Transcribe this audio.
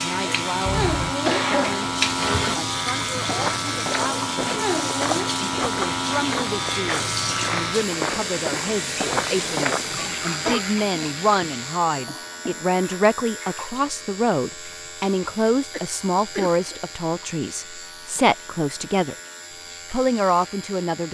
night round like thunder all through the valley. Children tremble with fear, and women cover their heads with aprons, and big men run and hide. It ran directly across the road and enclosed a small forest of tall trees, set close together, pulling her off into another